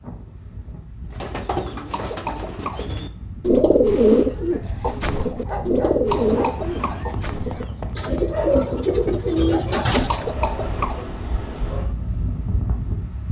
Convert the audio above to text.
(no speech)